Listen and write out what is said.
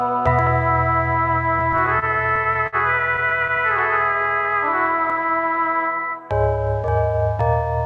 (no speech)